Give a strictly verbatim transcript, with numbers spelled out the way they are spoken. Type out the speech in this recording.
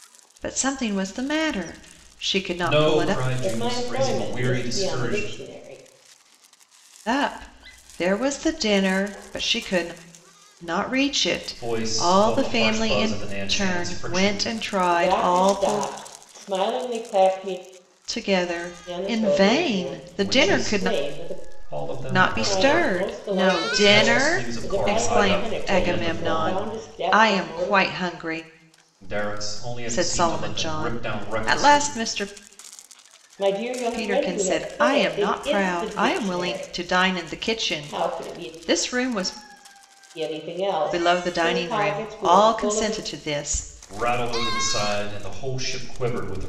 But something was the matter. She could not no, pull it up. No, cried Judith, raising a weary discouragement. Up. There was the dinner, but she could not reach it. Voice all the family in turn went and tried all the smilingly clapping together in vain. The dinner could not, not be stirred. No dinner, exclaimed Agamemnon. I am quite hungry, said Solomon John. At last Mister Peterkin said, I am not proud. I am willing to dine in the kitchen. This room was below the dining room. All consented to this. Rattled over the side, and the whole ship quivered with the